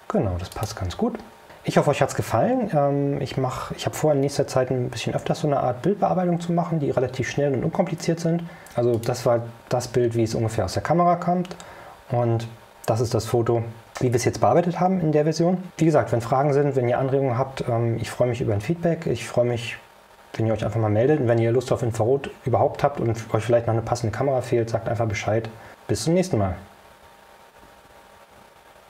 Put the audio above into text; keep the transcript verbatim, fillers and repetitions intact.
Genau, das passt ganz gut. Ich hoffe, euch hat es gefallen. Ähm, ich mache, ich habe vor, in nächster Zeit ein bisschen öfters so eine Art Bildbearbeitung zu machen, die relativ schnell und unkompliziert sind. Also das war das Bild, wie es ungefähr aus der Kamera kommt. Und das ist das Foto, wie wir es jetzt bearbeitet haben in der Version. Wie gesagt, wenn Fragen sind, wenn ihr Anregungen habt, ähm, ich freue mich über ein Feedback. Ich freue mich, wenn ihr euch einfach mal meldet. Und wenn ihr Lust auf Infrarot überhaupt habt und euch vielleicht noch eine passende Kamera fehlt, sagt einfach Bescheid. Bis zum nächsten Mal.